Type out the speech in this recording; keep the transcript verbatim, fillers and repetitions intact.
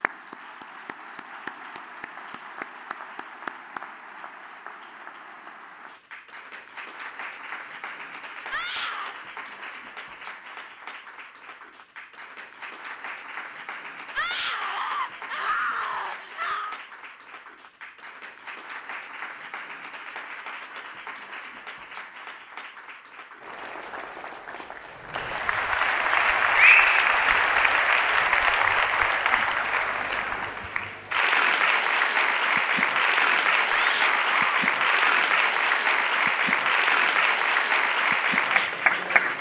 (no speech)